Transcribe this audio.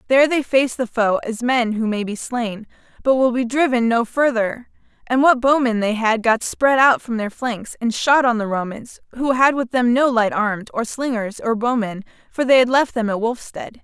There they face the foe as men who may be slain, but will be driven no further. And what bowmen they had got spread out from their flanks, and shot on the Romans, who had with them no light armed, or slingers, or bowmen, for they had left them at Wulfstead.